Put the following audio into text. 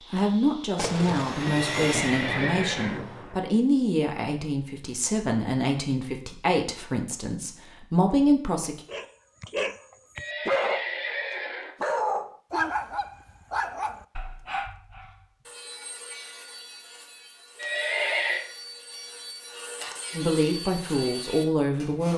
I have not just now the most recent information, but in the year 1857 and 1858, for instance, mobbing and prosecution. Believed by fools all over the world.